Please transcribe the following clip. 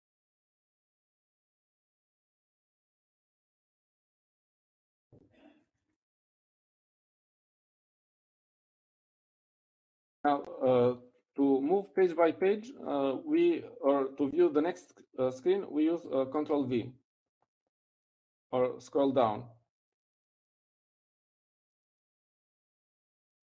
Now, to move page by page, or to view the next screen, we use Ctrl V or scroll down.